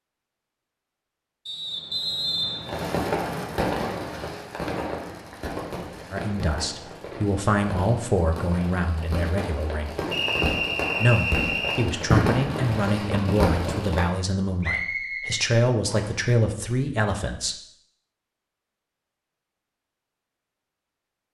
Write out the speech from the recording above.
In dust, you will find all four going round in their regular ring. No, he was trumpeting and running and roaring through the valleys in the moonlight. His trail was like the trail of 3 elephants.